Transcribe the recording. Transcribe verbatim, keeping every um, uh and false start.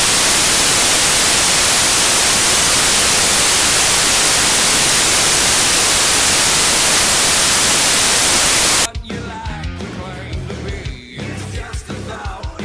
(no speech)